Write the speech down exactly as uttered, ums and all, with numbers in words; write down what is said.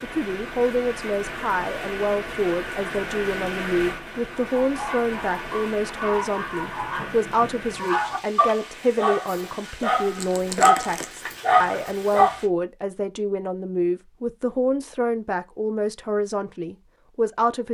the kitty, holding its nose high and well forward as they do when on the move, with the horns thrown back almost horizontally, was out of his reach and galloped heavily on, completely ignoring his attacks. High and well forward as they do when on the move, with the horns thrown back almost horizontally, was out of his